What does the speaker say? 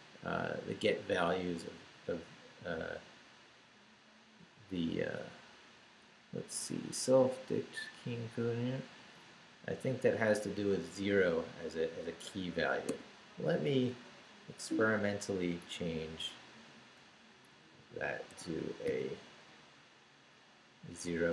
the get values of let's see, self-dict key encoding. I think that has to do with 0 as a key value. Let me experimentally change that to a 0.